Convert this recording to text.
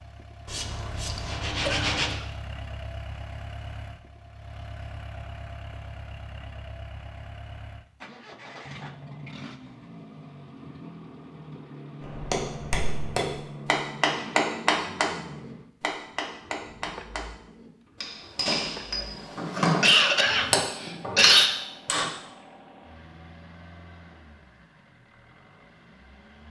(no speech)